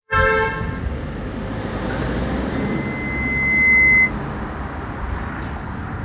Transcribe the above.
(no speech)